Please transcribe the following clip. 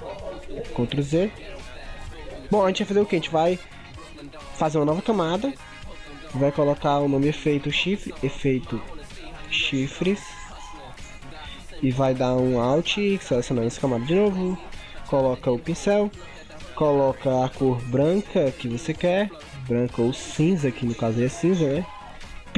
Ctrl Z. Bom, a gente vai fazer o que? A gente vai fazer uma nova camada. Vai colocar o nome efeito chifre, efeito chifres. E vai dar um Alt, selecionar essa camada de novo. Coloca o pincel. Coloca a cor branca que você quer. Branca ou cinza, que no caso é cinza, né?